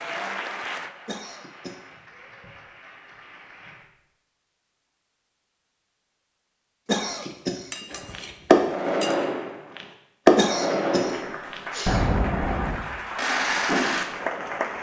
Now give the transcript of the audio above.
(no speech)